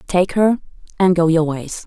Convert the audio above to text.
Take her and go your ways.